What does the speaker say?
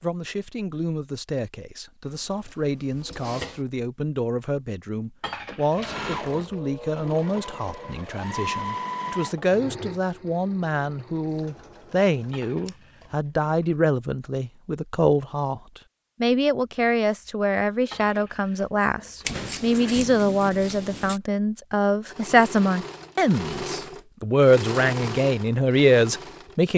From the shifting gloom of the staircase to the soft radiance cast through the open door of her bedroom was, for Zuleika, an almost heartening transition. It was the ghost of that one man who, they knew, had died irrelevantly with a cold heart. Maybe it will carry us to where every shadow comes at last. Maybe these are the waters of the fountains of Sassamon. Ends! The words rang again in her ears, making